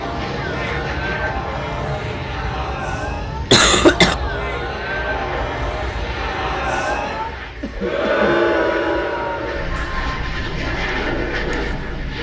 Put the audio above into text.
(no speech)